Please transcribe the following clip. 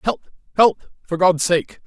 Help! Help! For God's sake!